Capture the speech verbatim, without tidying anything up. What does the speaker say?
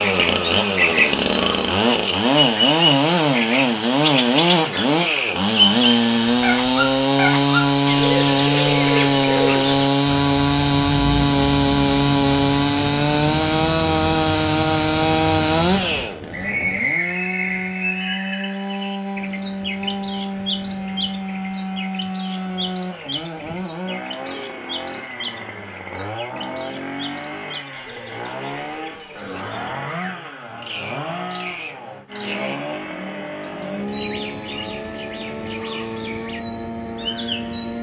(no speech)